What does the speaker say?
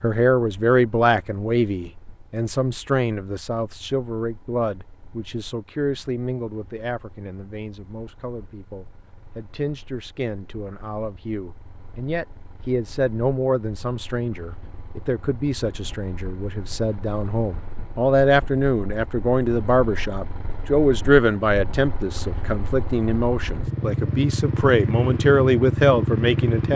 Her hair was very black and wavy, and some strain of the South's chivalric blood, which is so curiously mingled with the African in the veins of most colored people, had tinged her skin to an olive hue. And yet he had said no more than some stranger, if there could be such a stranger, would have said down home. All that afternoon, after going to the barber shop, Joe was driven by a tempest of conflicting emotions, like a beast of prey momentarily withheld from making attack.